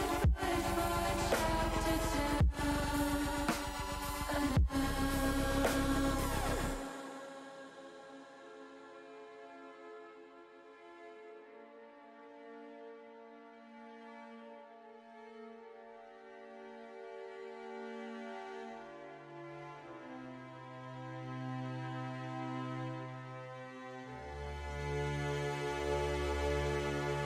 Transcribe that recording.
(no speech)